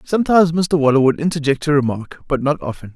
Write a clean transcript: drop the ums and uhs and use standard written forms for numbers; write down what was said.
Sometimes Mr. Waller would interject a remark, but not often.